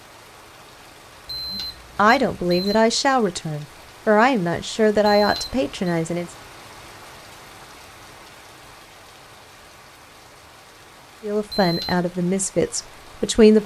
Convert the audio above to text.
I don't believe that I shall return, for I am not sure that I ought to patronize in its deal of fun out of the misfits between the